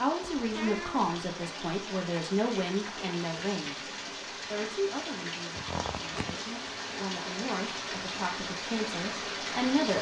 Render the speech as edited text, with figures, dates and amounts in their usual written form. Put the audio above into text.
How is a region of calms at this point where there's no wind and no rain? There are two other regions of calm, one at the north at the top of the Cancer and another